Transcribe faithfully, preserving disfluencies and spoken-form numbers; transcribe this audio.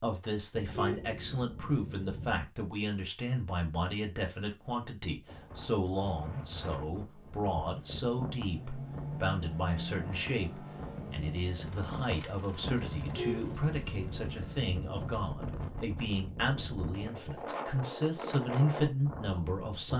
of this they find excellent proof in the fact that we understand by body a definite quantity, so long, so broad, so deep, bounded by a certain shape, and it is the height of absurdity to predicate such a thing of God, a being absolutely infinite, consists of an infinite number of